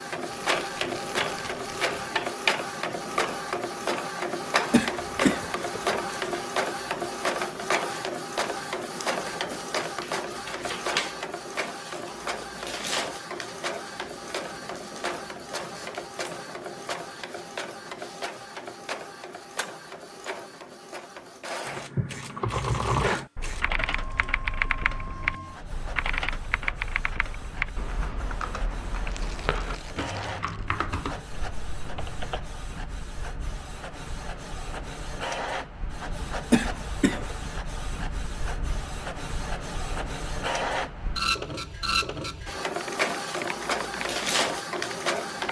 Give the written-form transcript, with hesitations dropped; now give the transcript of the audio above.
(no speech)